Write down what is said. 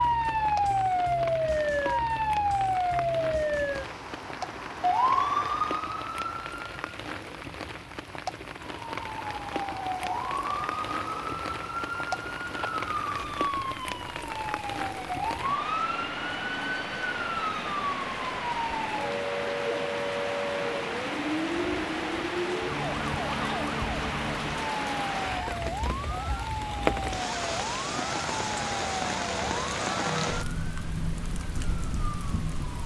(no speech)